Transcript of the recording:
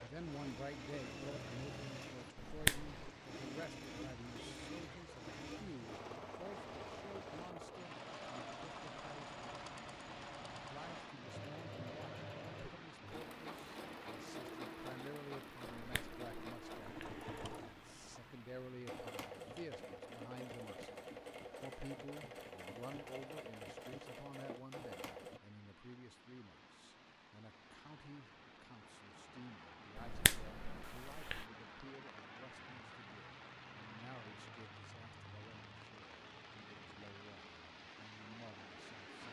Then one bright day, Philip moved towards Croydon, was arrested by the insurgents of a huge, close-to-short monster on the Bristol Palace. Flashed to the storm from Washington, put his portraits, insisted primarily upon a nice black mustache, secondarily upon fierceness behind the mustache. More people were run over in the streets upon that one day than in the previous 3 months, and a county council steamboat, the Isabel, collided with the pier at Westminster Bridge, and narrowly escaped disaster along the shore into its low water and the mud of the South Sea.